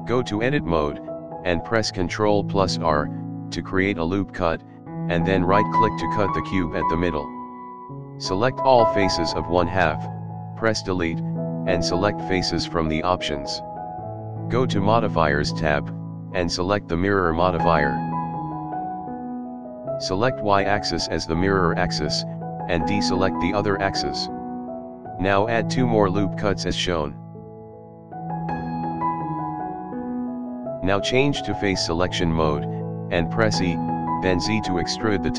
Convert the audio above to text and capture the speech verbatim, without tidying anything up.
Go to edit mode, and press Ctrl plus R, to create a loop cut, and then right click to cut the cube at the middle. Select all faces of one half, press delete, and select faces from the options. Go to Modifiers tab, and select the mirror modifier. Select Y-axis as the mirror axis, and deselect the other axis. Now add two more loop cuts as shown. Now change to face selection mode, and press E, then Z to extrude the